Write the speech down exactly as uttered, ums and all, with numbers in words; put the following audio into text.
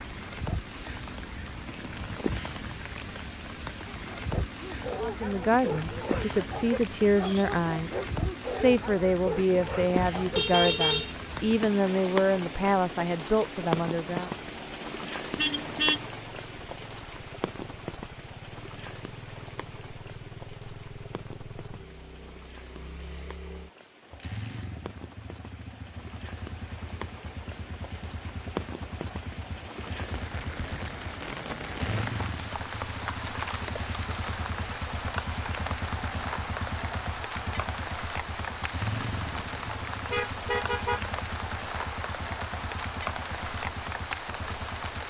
In the garden, you could see the tears in their eyes. Safer they will be if they have you to guard them, even than they were in the palace I had built for them underground.